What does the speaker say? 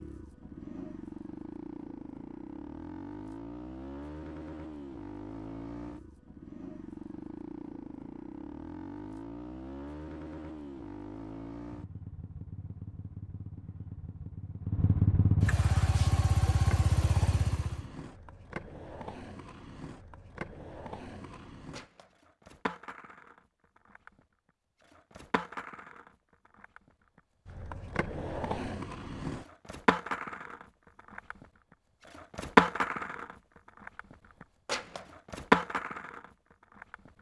(no speech)